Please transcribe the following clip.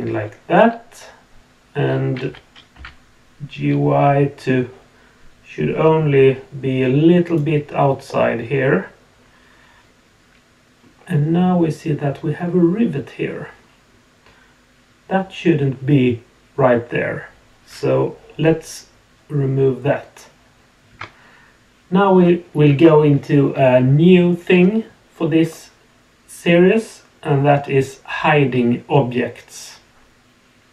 like that, and GUI should only be a little bit outside here. And now we see that we have a rivet here. That shouldn't be right there. So let's remove that. Now we will go into a new thing for this series, and that is hiding objects.